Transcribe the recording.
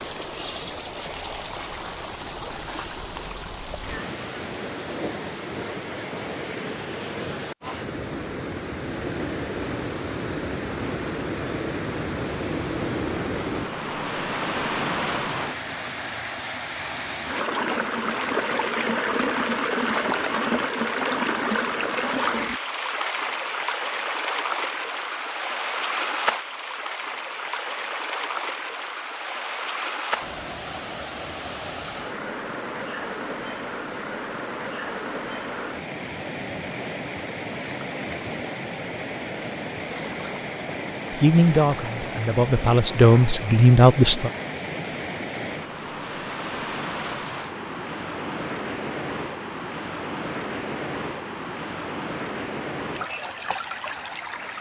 Evening darkened, and above the palace domes gleamed out the stars.